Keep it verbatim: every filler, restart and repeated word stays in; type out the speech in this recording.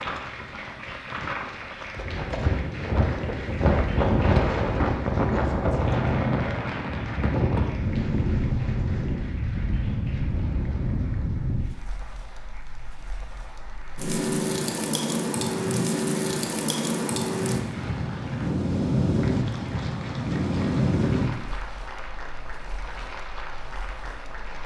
(no speech)